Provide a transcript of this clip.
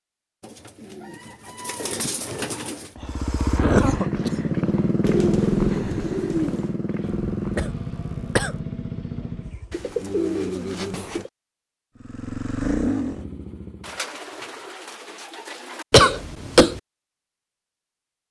(no speech)